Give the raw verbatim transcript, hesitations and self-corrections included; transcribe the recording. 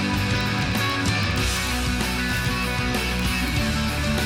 (no speech)